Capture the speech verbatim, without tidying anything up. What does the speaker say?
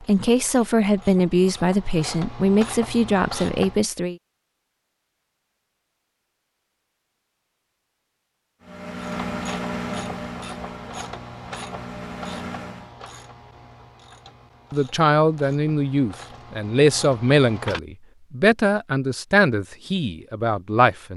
In case sulfur had been abused by the patient, we mix a few drops of A P I S three the child than in the youth, and less of melancholy. Better understandeth he about life and